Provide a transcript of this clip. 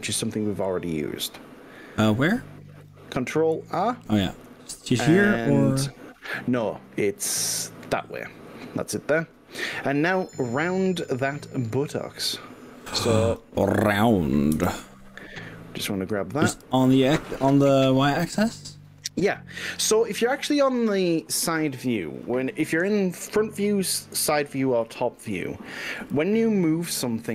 which is something we've already used. Where? Control R. Oh yeah. Just here or? No, it's that way. That's it there. And now round that buttocks. So round. Just want to grab that. Just on the y-axis? Yeah. So if you're actually on the side view, if you're in front view, side view, or top view, when you move something